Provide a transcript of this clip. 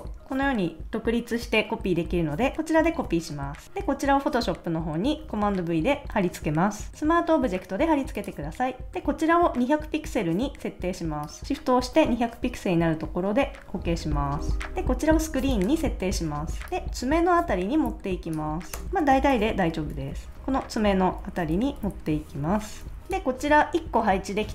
このように独立してコピーできるので、こちらでコピーします。で、こちらを Photoshop の方にコマンド V で貼り付けます。スマートオブジェクトで貼り付けてください。で、こちらを200ピクセルに設定します。シフトをして200ピクセルになるところで OK します。で、こちらをスクリーンに設定します。で、爪のあたりに持っていきます。大体で大丈夫です。この爪のあたりに持っていきます。で、こちら1個配置でき